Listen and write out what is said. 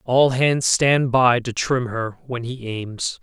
All hands stand by to trim her when he aims.